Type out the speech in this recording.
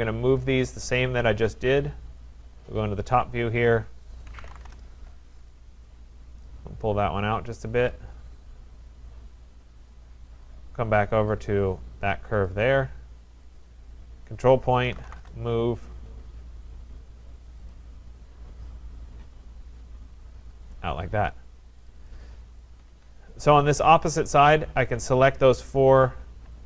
I'm going to move these the same that I just did. We'll go into the top view here. We'll pull that one out just a bit. Come back over to that curve there. Control point, move. Out like that. So on this opposite side, I can select those 4